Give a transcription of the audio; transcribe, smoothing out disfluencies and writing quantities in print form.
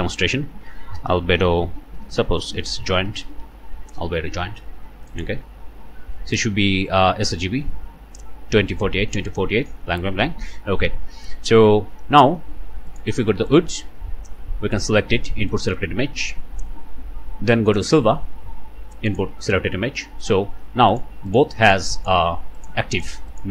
demonstration. Albedo, suppose it's joint, albedo joint. Okay, so it should be sRGB 2048 blank. Okay, so now if we go to the wood, we can select it, input selected image, then go to Silva, input selected image. So now both has active